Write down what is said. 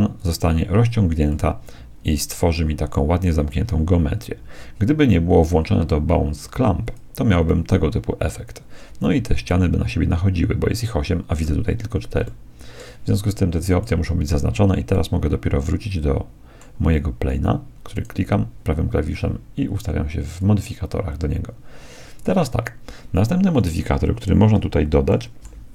zostanie rozciągnięta i stworzy mi taką ładnie zamkniętą geometrię. Gdyby nie było włączone to Bounce Clamp, to miałbym tego typu efekt. No i te ściany by na siebie nachodziły, bo jest ich 8, a widzę tutaj tylko 4. W związku z tym te dwie opcje muszą być zaznaczone i teraz mogę dopiero wrócić do mojego plane'a, który klikam prawym klawiszem i ustawiam się w modyfikatorach do niego. Teraz tak, następny modyfikator, który można tutaj dodać,